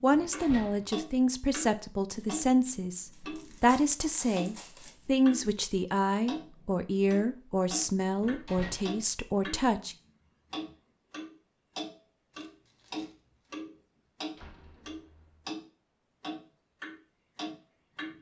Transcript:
One is the knowledge of things perceptible to the senses, that is to say, things which the eye, or ear, or smell, or taste, or touch